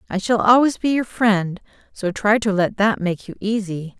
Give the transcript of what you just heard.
I shall always be your friend, so try to let that make you easy.